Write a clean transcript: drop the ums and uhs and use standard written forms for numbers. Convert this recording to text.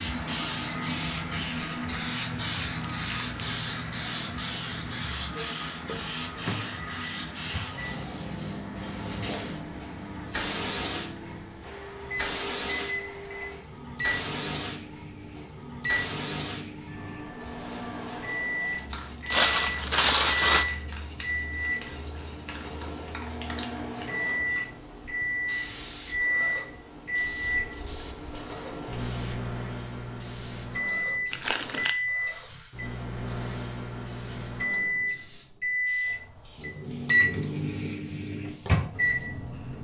(no speech)